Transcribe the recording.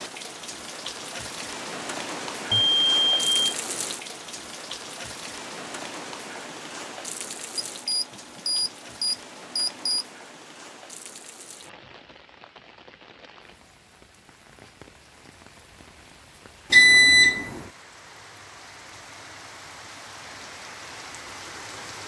(no speech)